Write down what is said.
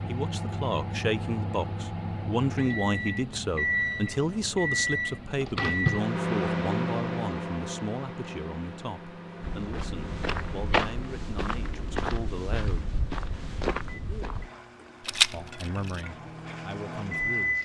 He watched the clerk shaking the box, wondering why he did so, until he saw the slips of paper being drawn forth one by one from the small aperture on the top, and listened while the name written on each was called aloud. And murmuring, "I will come through."